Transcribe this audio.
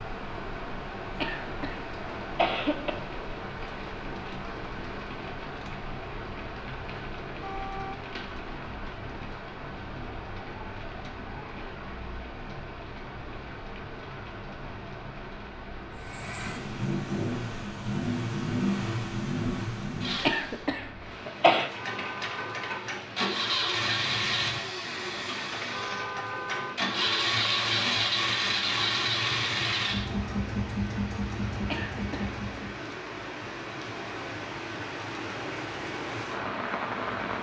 (no speech)